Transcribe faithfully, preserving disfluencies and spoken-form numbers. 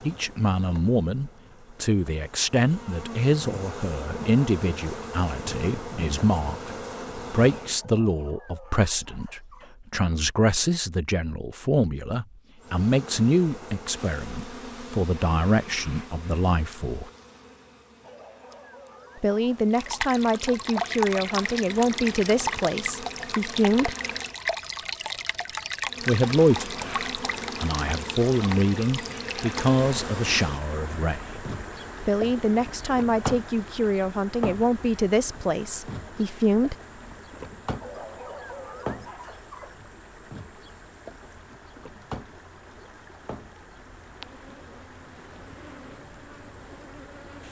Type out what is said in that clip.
each man and woman, to the extent that his or her individuality is marked, breaks the law of precedent, transgresses the general formula, and makes a new experiment for the direction of the life force. Billy, the next time I take you curio hunting, it won't be to this place, he fumed. We had loitered, and I had fallen reading because of a shower of rain. Billy, the next time I take you curio hunting, it won't be to this place, he fumed.